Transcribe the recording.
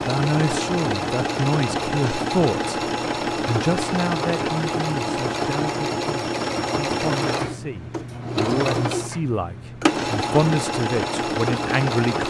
Thou knowest surely that noise killeth thought, and just now there comes on me such delicate thoughts, fondness to see, and sea-like, and fondness to it when it angrily